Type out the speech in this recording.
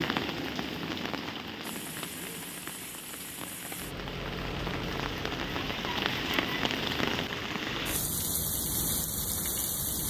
(no speech)